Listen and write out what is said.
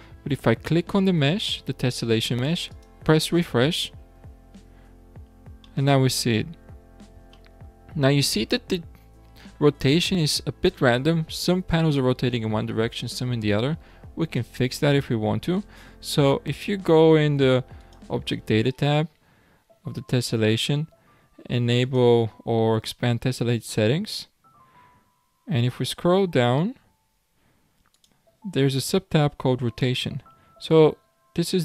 But if I click on the mesh, the tessellation mesh, press refresh, and now we see it. Now you see that the rotation is a bit random. Some panels are rotating in one direction, some in the other. We can fix that if we want to. So if you go in the Object Data tab of the tessellation, enable or expand tessellate settings, and if we scroll down, there's a subtab called rotation. So this is